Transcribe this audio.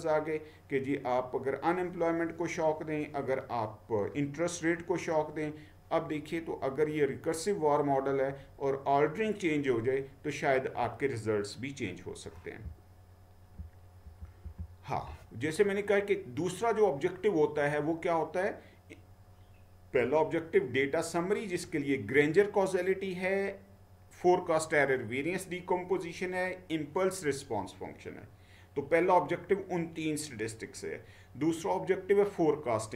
आगे कि जी आप अगर अनएम्प्लॉयमेंट को शॉक दें, अगर आप इंटरेस्ट रेट को शॉक दें, अब देखिए तो अगर ये रिकर्सिव वार मॉडल है और ऑर्डरिंग चेंज हो जाए तो शायद आपके रिजल्ट्स भी चेंज हो सकते हैं। हाँ, जैसे मैंने कहा कि दूसरा जो ऑब्जेक्टिव होता है वो क्या होता है, पहला ऑब्जेक्टिव डेटा समरी जिसके लिए ग्रेंजर कॉजेलिटी है, फोरकास्ट एरर वेरिएंस डिकम्पोजिशन है, इंपल्स रिस्पॉन्स फंक्शन है। तो पहला ऑब्जेक्टिव उन 3 स्टैटिस्टिक्स है। दूसरा ऑब्जेक्टिव है फोरकास्टिंग